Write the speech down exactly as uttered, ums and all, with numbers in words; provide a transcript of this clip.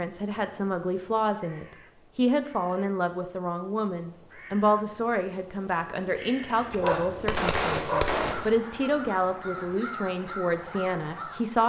had had some ugly flaws in it. He had fallen in love with the wrong woman, and Baldassarre had come back under incalculable circumstances. But as Tito galloped with loose rein towards Siena, he saw